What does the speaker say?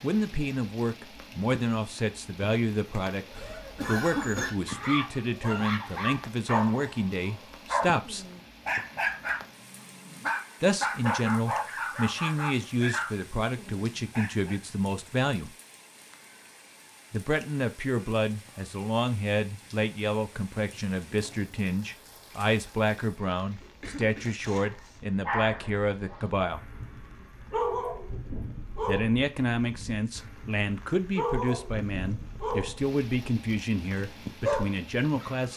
When the pain of work more than offsets the value of the product, the worker, who is free to determine the length of his own working day, stops. Thus, in general, machinery is used for the product to which it contributes the most value. The Breton of pure blood has a long head, light yellow complexion of bistre tinge, eyes black or brown, stature short, and the black hair of the Kabyle. That in the economic sense, land could be produced by man, there still would be confusion here between a general class